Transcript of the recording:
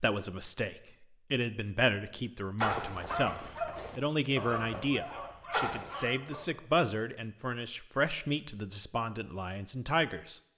That was a mistake. It had been better to keep the remark to myself. It only gave her an idea. She could save the sick buzzard and furnish fresh meat to the despondent lions and tigers.